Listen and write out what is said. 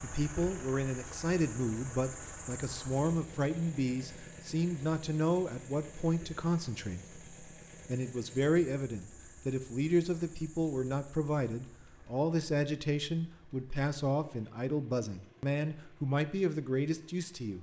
The people were in an excited mood, but, like a swarm of frightened bees, seemed not to know at what point to concentrate. And it was very evident that if leaders of the people were not provided, all this agitation would pass off in idle buzzing. A man who might be of the greatest use to you,